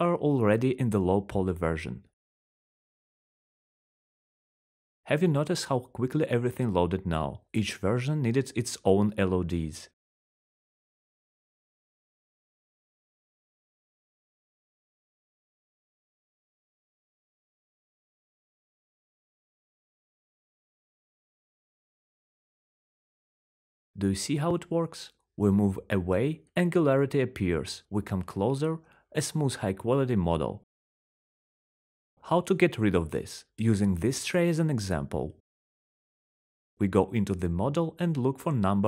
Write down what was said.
are already in the low poly version. Have you noticed how quickly everything loaded now? Each version needed its own LODs. Do you see how it works? We move away, angularity appears, we come closer, a smooth high-quality model. How to get rid of this? Using this tray as an example. We go into the model and look for number